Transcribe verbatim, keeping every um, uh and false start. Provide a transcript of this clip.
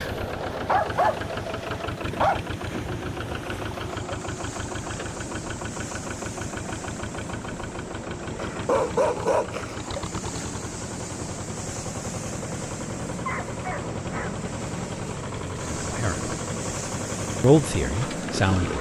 World Theory, sound